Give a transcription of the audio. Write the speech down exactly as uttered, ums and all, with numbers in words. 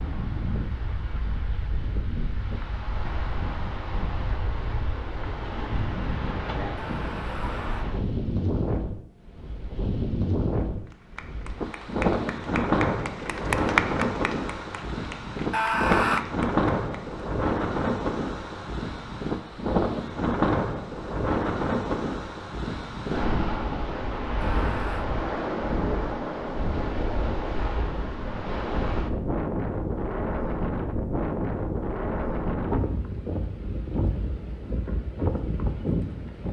(no speech)